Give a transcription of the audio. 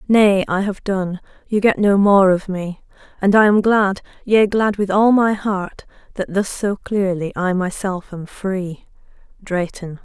Nay, I have done, you get no more of me, and I am glad, yea, glad with all my heart, that thus so clearly I myself am free. Drayton.